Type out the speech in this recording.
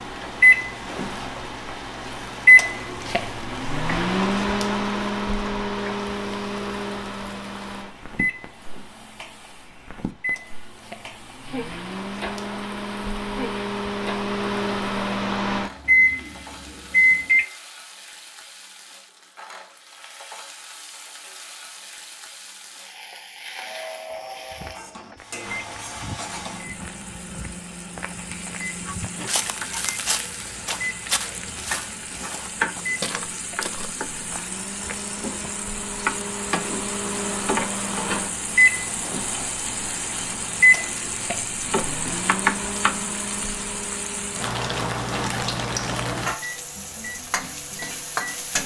(no speech)